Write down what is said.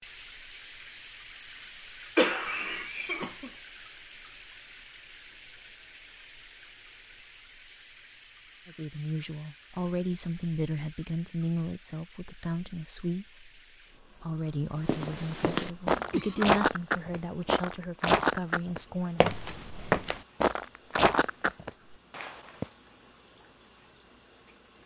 Heavier than usual. Already something bitter had begun to mingle itself with the fountain of sweets. Already Arthur was uncomfortable. He could do nothing for her that would shelter her from discovery and scorn of it.